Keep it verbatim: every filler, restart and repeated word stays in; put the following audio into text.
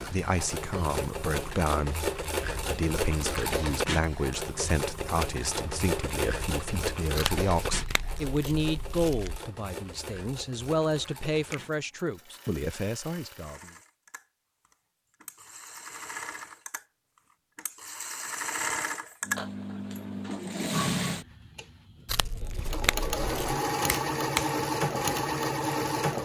The icy calm broke down, and Dealer Painsford used language that sent the artist instinctively a few feet nearer to the ox. It would need gold to buy these things, as well as to pay for fresh troops. Fully a fair-sized garden.